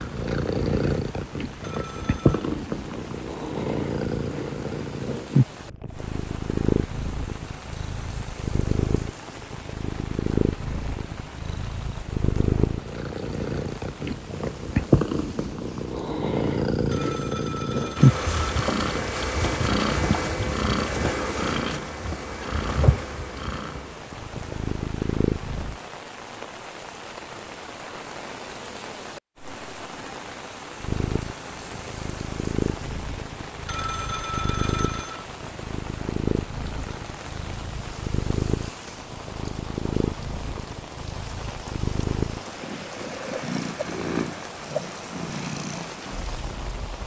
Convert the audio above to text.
(no speech)